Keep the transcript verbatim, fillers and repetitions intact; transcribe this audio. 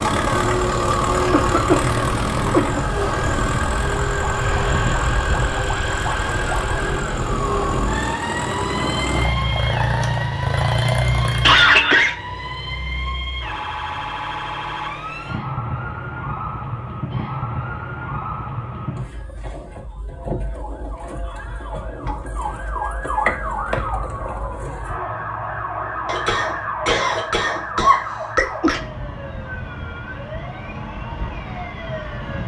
(no speech)